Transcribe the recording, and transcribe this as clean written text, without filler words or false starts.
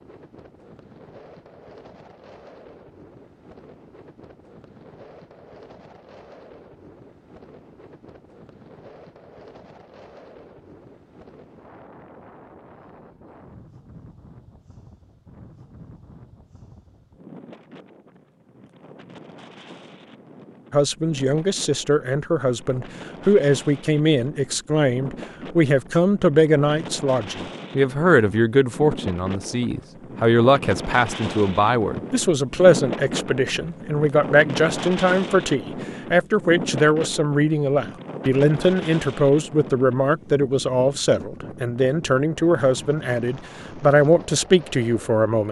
Husband's youngest sister and her husband, who, as we came in, exclaimed, "We have come to beg a night's lodging." We have heard of your good fortune on the seas, how your luck has passed into a byword. This was a pleasant expedition, and we got back just in time for tea, after which there was some reading aloud. Linton interposed with the remark that it was all settled, and then, turning to her husband, added, "But I want to speak to you for a moment."